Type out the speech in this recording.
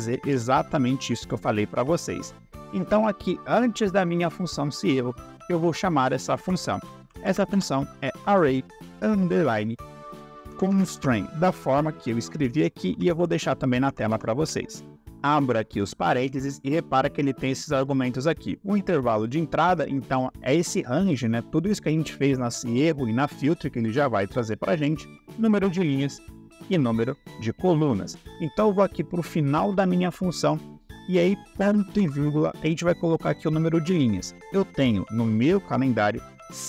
fazer exatamente isso que eu falei para vocês. Então aqui, antes da minha função se erro, eu vou chamar essa função. Essa função é array_constraint, da forma que eu escrevi aqui, e eu vou deixar também na tela para vocês. Abro aqui os parênteses e repara que ele tem esses argumentos aqui. O intervalo de entrada, então, é esse range, né? Tudo isso que a gente fez na se erro e na filtre, que ele já vai trazer para a gente. Número de linhas e número de colunas. Então eu vou aqui para o final da minha função e aí ponto e vírgula a gente vai colocar aqui o número de linhas. Eu tenho no meu calendário